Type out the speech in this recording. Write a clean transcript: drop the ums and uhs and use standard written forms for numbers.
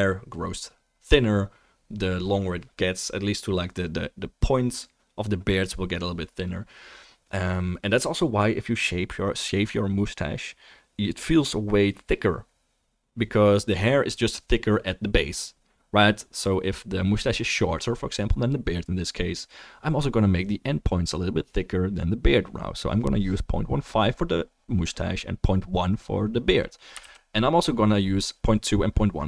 hair grows thinner the longer it gets, at least to like the points of the beards will get a little bit thinner. And that's also why if you shave your mustache, it feels way thicker, because the hair is just thicker at the base, right? So if the mustache is shorter, for example, than the beard in this case, I'm also going to make the end points a little bit thicker than the beard now. So I'm going to use 0.15 for the mustache and 0.1 for the beard. And I'm also going to use 0.2 and 0.1